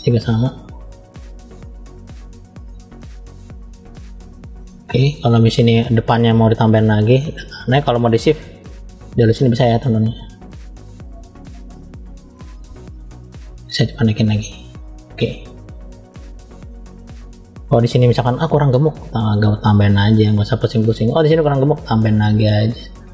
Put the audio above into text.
Tiga sama. Oke, kalau di sini depannya mau ditambahin lagi, nah kalau mau di shift dari sini bisa ya teman-teman. Bisa dipanakin lagi. Oke. Oh di sini misalkan kurang gemuk, tambahin aja, nggak usah pusing-pusing. Oh di sini kurang gemuk, tambahin lagi aja.